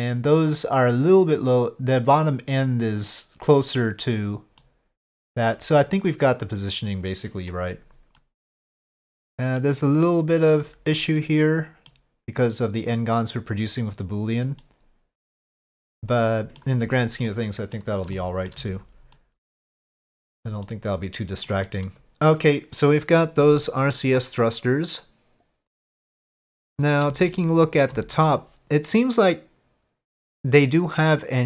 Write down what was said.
And those are a little bit low. The bottom end is closer to that. So I think we've got the positioning basically right. There's a little bit of issue here because of the n-gons we're producing with the Boolean. But in the grand scheme of things, I think that'll be all right too. I don't think that'll be too distracting. Okay, so we've got those RCS thrusters. Now, taking a look at the top, it seems like they do have an